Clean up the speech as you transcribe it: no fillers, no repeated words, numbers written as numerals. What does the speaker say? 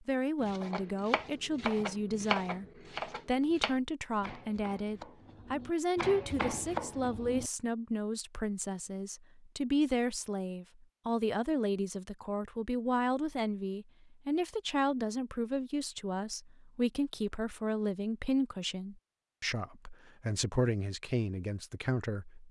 "Very well, Indigo, it shall be as you desire." Then he turned to Trot and added, "I present you to the 6 lovely snub-nosed princesses, to be their slave. All the other ladies of the court will be wild with envy, and if the child doesn't prove of use to us, we can keep her for a living pincushion." Shop, and supporting his cane against the counter,